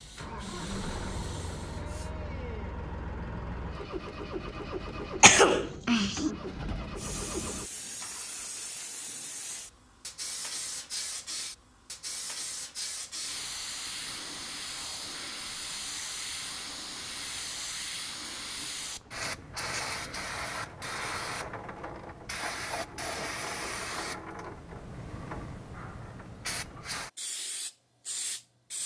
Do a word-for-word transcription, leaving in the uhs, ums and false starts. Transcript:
(no speech)